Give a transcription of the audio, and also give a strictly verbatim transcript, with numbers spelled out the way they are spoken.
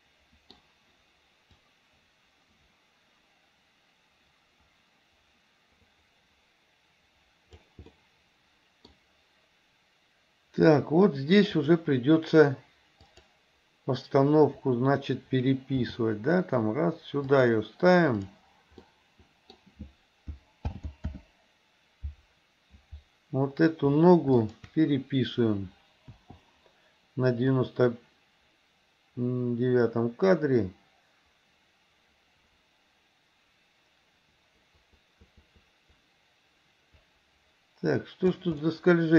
Так, вот здесь уже придется постановку, значит, переписывать, да, там раз, сюда ее ставим. Вот эту ногу переписываем на девяносто девятом кадре. Так, что ж тут за скольжение?